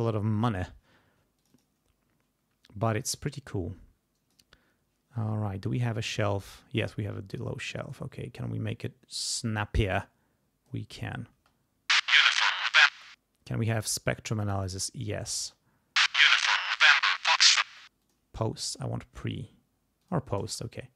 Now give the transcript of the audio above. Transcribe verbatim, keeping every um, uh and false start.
a lot of money, but it's pretty cool. All right, do we have a shelf? Yes, we have a low shelf. Okay, can we make it snappier? We can. Can we have spectrum analysis? Yes. Post, I want pre. Or post, okay.